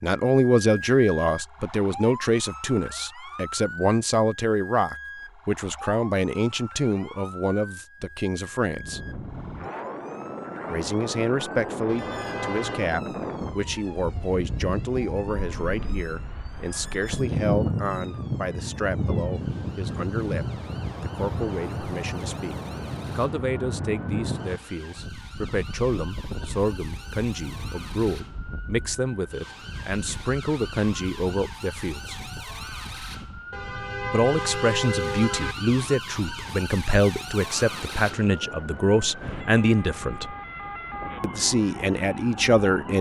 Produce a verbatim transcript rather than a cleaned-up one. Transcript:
Not only was Algeria lost, but there was no trace of Tunis, except one solitary rock, which was crowned by an ancient tomb of one of the kings of France. Raising his hand respectfully to his cap, which he wore poised jauntily over his right ear and scarcely held on by the strap below his under lip, the corporal waited permission to speak. Cultivators take these to their fields, prepare cholam, sorghum, kanji, or gruel, mix them with it, and sprinkle the kanji over their fields. But all expressions of beauty lose their truth when compelled to accept the patronage of the gross and the indifferent. The sea and at each other in